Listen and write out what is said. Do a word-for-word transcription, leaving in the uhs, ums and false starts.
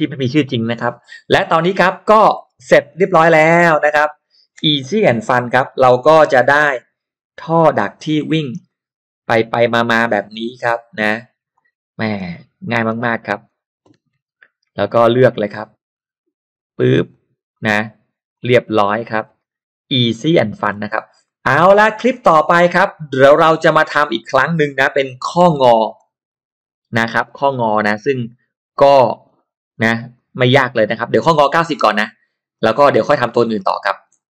ที่ไม่มีชื่อจริงนะครับและตอนนี้ครับก็เสร็จเรียบร้อยแล้วนะครับ Easy and Fun ครับเราก็จะได้ท่อดักที่วิ่งไปไปมามาแบบนี้ครับนะแหมง่ายมากๆครับแล้วก็เลือกเลยครับปึ๊บนะเรียบร้อยครับ Easy and Fun นะครับเอาละคลิปต่อไปครับเดี๋ยวเราจะมาทำอีกครั้งหนึ่งนะเป็นข้องอนะครับข้องอนะซึ่งก็นะไม่ยากเลยนะครับเดี๋ยวข้องอเก้าสิบก่อนนะแล้วก็เดี๋ยวค่อยทำตัวอื่นต่อครับ